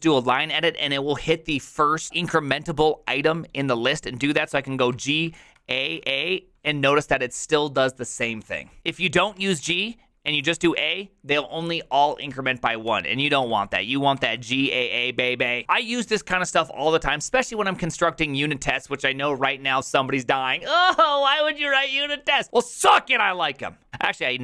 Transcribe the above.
do a line edit, and it will hit the first incrementable item in the list and do that. So I can go G, A, and notice that it still does the same thing. If you don't use G and you just do A, they'll only all increment by 1, and you don't want that. You want that GAA, baby. I use this kind of stuff all the time, especially when I'm constructing unit tests, which I know right now somebody's dying. Oh, why would you write unit tests? Well, suck it, I like them. Actually, I